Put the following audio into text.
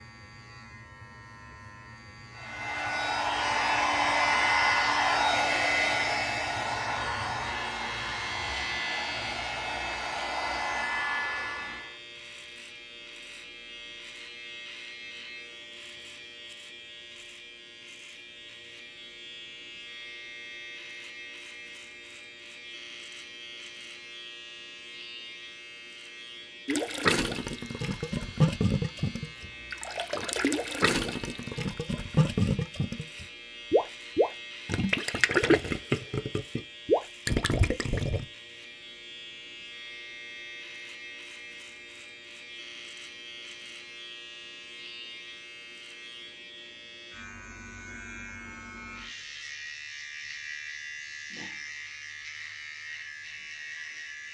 (no speech)